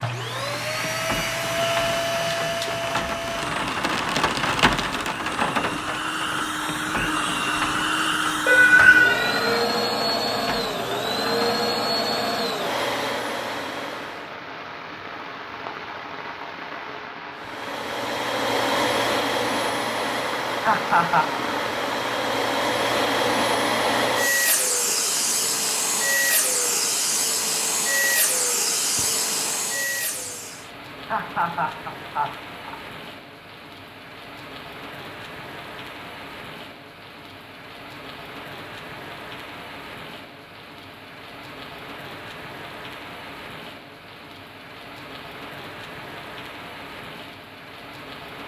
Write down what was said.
(no speech)